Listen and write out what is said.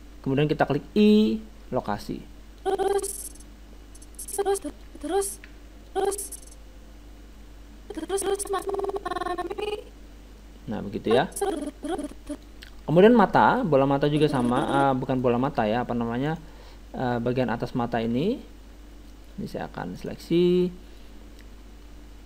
Kemudian kita klik I, lokasi. Terus Mami. Nah, begitu ya. Kemudian mata, bola mata juga sama, bukan bola mata ya, apa namanya, bagian atas mata ini saya akan seleksi.